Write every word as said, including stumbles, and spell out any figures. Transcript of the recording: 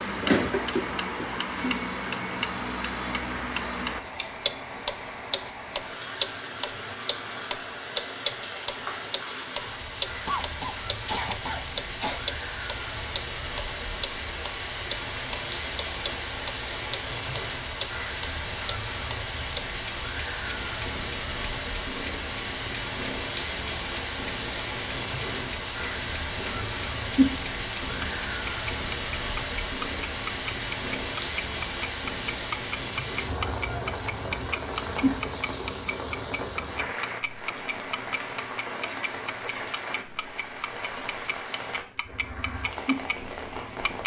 (no speech)